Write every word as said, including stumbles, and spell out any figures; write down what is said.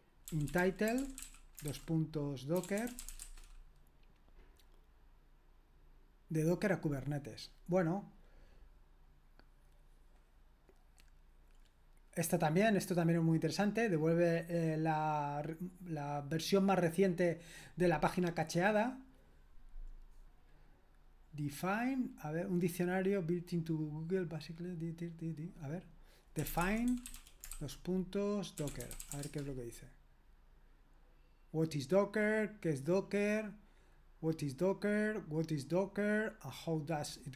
in title, dos puntos docker, de Docker a Kubernetes. Bueno, esta también, esto también es muy interesante, devuelve eh, la, la versión más reciente de la página cacheada. Define, a ver, un diccionario built into Google, basically, di, di, di, di, a ver, define, dos puntos, Docker, a ver qué es lo que dice. What is Docker, qué es Docker, what is Docker, what is Docker, and how does it